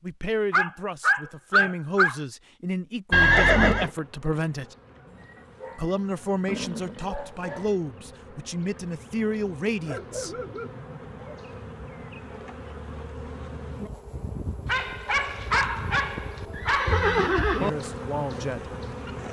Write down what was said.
We parried and thrust with the flaming hoses in an equally desperate effort to prevent it. Columnar formations are topped by globes, which emit an ethereal radiance. Wall jet.